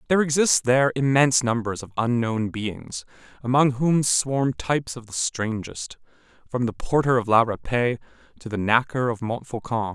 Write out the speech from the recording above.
There exists there immense numbers of unknown beings, among whom swarm types of the strangest, from the porter of La Rapée to the knacker of Montfaucon.